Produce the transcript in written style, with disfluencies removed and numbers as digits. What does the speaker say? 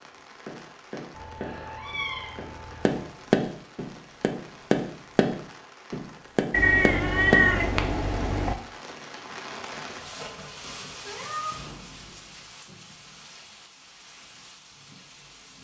(no speech)